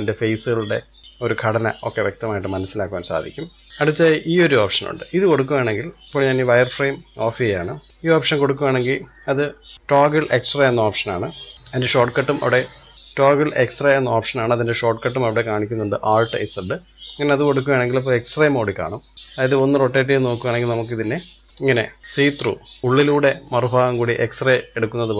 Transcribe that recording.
അതിൻ്റെ ഫേസുകളുടെ ഒരു ഘടന ഒക്കെ വ്യക്തമായിട്ട് മനസ്സിലാക്കാൻ സാധിക്കും. അടുത്ത ഈ ഒരു ഓപ്ഷൻ ഉണ്ട്. ഇത് കൊടുക്കുകയാണെങ്കിൽ, ഇപ്പോൾ ഞാൻ ഈ വയർ ഫ്രെയിം ഓഫ് ചെയ്യുകയാണ്. ഈ ഓപ്ഷൻ കൊടുക്കുകയാണെങ്കിൽ അത് ടോഗിൾ എക്സ്റേ എന്ന ഓപ്ഷനാണ്. അതിൻ്റെ ഷോർട്ട് കട്ടും അവിടെ ടോഗിൾ എക്സ്റേ എന്ന ഓപ്ഷനാണ്. അതിൻ്റെ ഷോർട്ട് കട്ടും അവിടെ കാണിക്കുന്നുണ്ട് Alt Z. ഇങ്ങനെ അത് കൊടുക്കുകയാണെങ്കിൽ ഇപ്പോൾ എക്സ്റേ മോഡിൽ കാണും. അതായത് ഒന്ന് റൊട്ടേറ്റ് ചെയ്ത് നോക്കുകയാണെങ്കിൽ നമുക്കിതിനെ ഇങ്ങനെ സീ ത്രൂ, ഉള്ളിലൂടെ മറുഭാഗം കൂടി എക്സ്റേ എടുക്കുന്നത്